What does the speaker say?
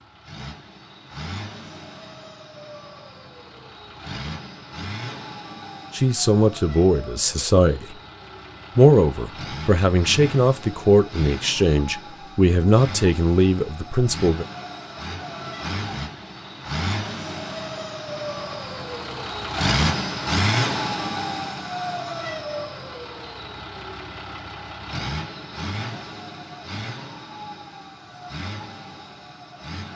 She's so much aboard as society. Moreover, for having shaken off the court in the exchange, we have not taken leave of the principal.